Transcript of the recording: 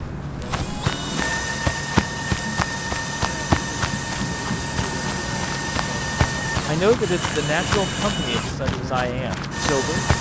I know that it's the natural company of such as I am, sober,